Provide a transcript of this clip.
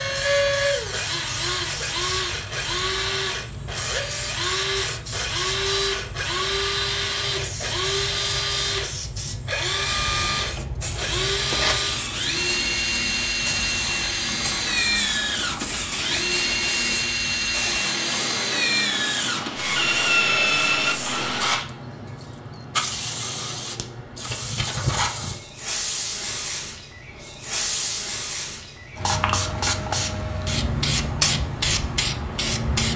(no speech)